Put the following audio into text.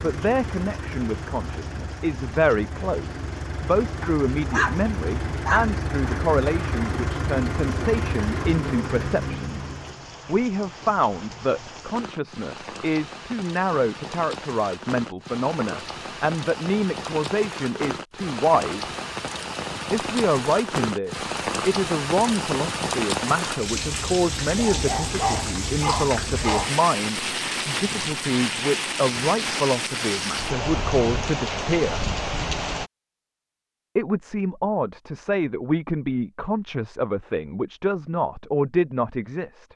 but their connection with consciousness is very close, both through immediate memory and through the correlations which turn sensations into perceptions. We have found that consciousness is too narrow to characterize mental phenomena, and that mnemic causation is too wide. If we are right in this, it is a wrong philosophy of matter which has caused many of the difficulties in the philosophy of mind, difficulties which a right philosophy of matter would cause to disappear. It would seem odd to say that we can be conscious of a thing which does not or did not exist.